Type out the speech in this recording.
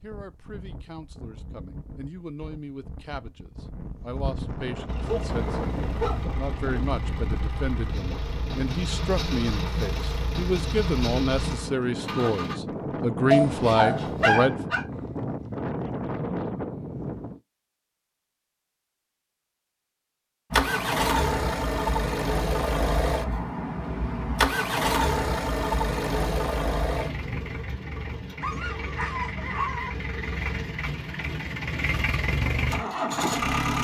Here are privy councillors coming, and you annoy me with cabbages. I lost patience and said something. Not very much, but it offended him, and he struck me in the face. He was given all necessary stores. A green flag, a red flag.